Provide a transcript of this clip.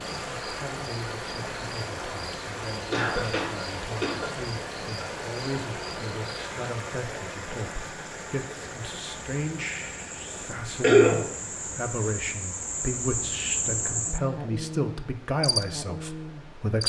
Get a strange, fascinating aberration, bewitched and compelled me still to beguile myself with